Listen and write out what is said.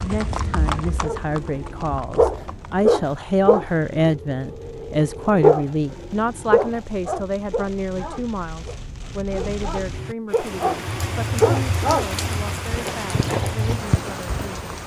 Next time Mrs. Hargrave calls, I shall hail her advent as quite a relief. Not slacking their pace till they had run nearly 2 miles, when they evaded their extreme rapidity, but continued forward to walk very fast, relieving each other occasionally.